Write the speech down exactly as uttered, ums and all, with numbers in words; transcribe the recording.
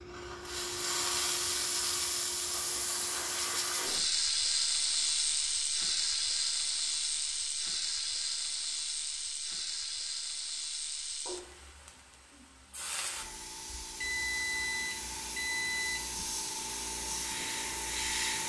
(no speech)